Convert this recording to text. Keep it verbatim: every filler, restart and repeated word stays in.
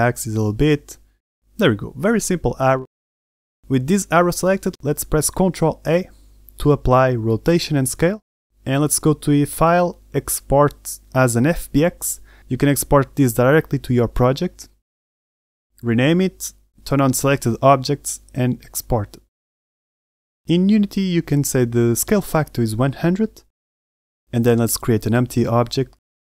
axis a little bit. There we go, very simple arrow. With this arrow selected, let's press control A to apply rotation and scale. And let's go to File, Export as an F B X. You can export this directly to your project. Rename it, turn on selected objects and export it. In Unity you can say the scale factor is one hundred. And then let's create an empty object.